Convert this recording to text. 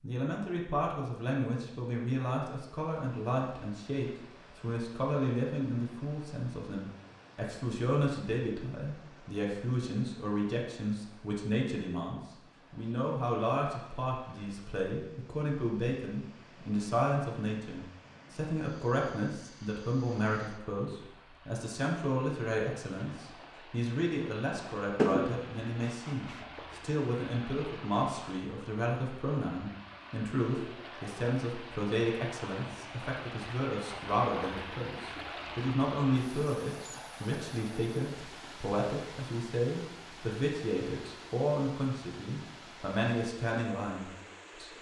The elementary particles of language will be realized as color and light and shape through his scholarly living in the full sense of them. Exclusiones debitae, the exclusions or rejections which nature demands. We know how large a part these play, according to Bacon, in the science of nature, setting up correctness, that humble merit of prose, as the central literary excellence. He is really a less correct writer than he may seem, still with an imperfect mastery of the relative pronoun. In truth, his sense of prosaic excellence affected his verse rather than his prose. It is not only perfect, richly figured, poetic, as we say, but vitiated, all unconsciously, by many a scanning line.